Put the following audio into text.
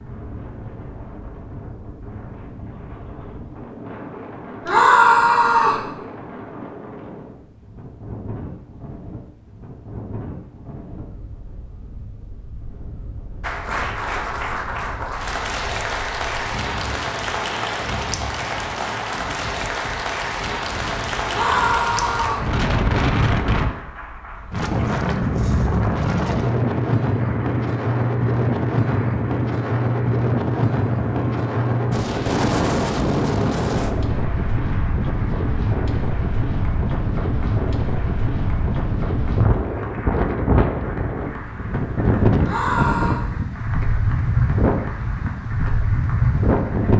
(no speech)